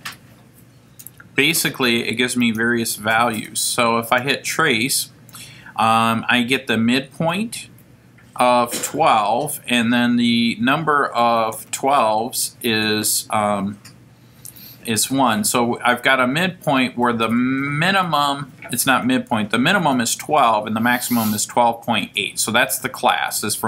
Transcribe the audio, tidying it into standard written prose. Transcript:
basically it gives me various values. So if I hit trace, I get the midpoint of 12, and then the number of 12s is 1. So I've got a midpoint where the minimum, it's not midpoint, the minimum is 12 and the maximum is 12.8. So that's the class, is from